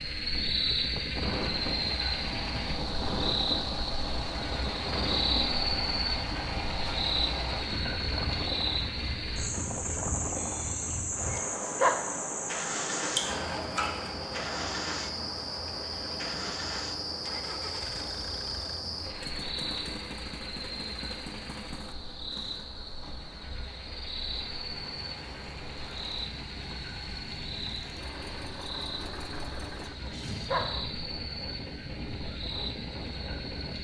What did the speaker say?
(no speech)